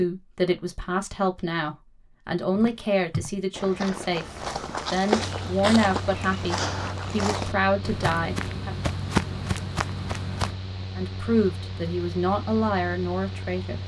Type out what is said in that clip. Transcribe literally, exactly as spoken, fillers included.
that it was past help now, and only cared to see the children safe. Then, worn out but happy, he was proud to die, and proved that he was not a liar nor a traitor.